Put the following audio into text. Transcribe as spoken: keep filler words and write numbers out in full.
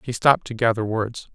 He stopped to gather words.